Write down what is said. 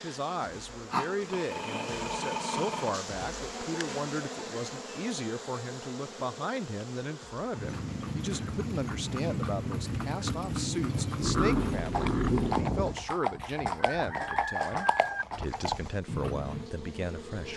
His eyes were very big, and they were set so far back that Peter wondered if it wasn't easier for him to look behind him than in front of him. He just couldn't understand about those cast-off suits of the snake family. He felt sure that Jenny Wren could tell him. His discontent for a while, then began afresh